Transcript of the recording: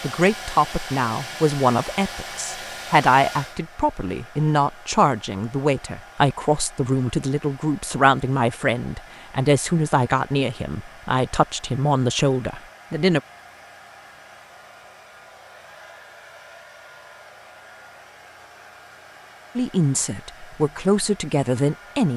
The great topic now was one of ethics. Had I acted properly in not charging the waiter? I crossed the room to the little group surrounding my friend, and as soon as I got near him, I touched him on the shoulder. The dinner insert were closer together than any